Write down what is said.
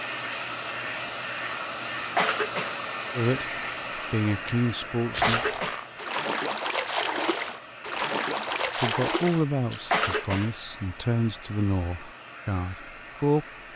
Bert, being a keen sportsman, forgot all about his promise and turned to the north. 4